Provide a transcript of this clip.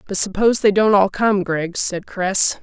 "But suppose they don't all come, Griggs," said Chris.